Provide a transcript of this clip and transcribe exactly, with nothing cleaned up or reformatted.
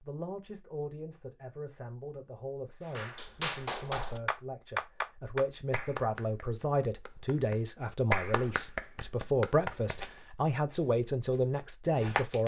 The largest audience that ever assembled at the Hall of Science listened to my first lecture, at which Mister Bradlow presided, two days after my release. But before breakfast, I had to wait until the next day before